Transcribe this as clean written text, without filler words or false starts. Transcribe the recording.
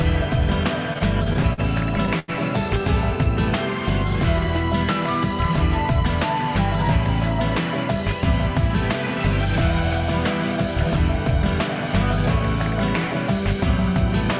(no speech)